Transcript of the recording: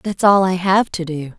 That's all I have to do.